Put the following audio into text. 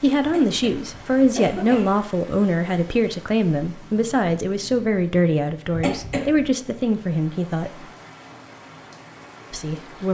He had on the shoes, for as yet no lawful owner had appeared to claim them, and besides, it was so very dirty out of doors. They were just the thing for him, he thought.